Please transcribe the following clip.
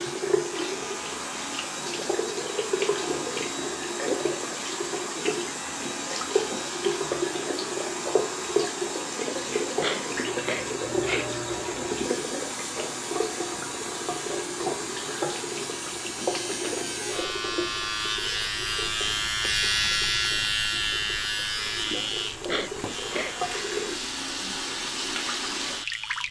(no speech)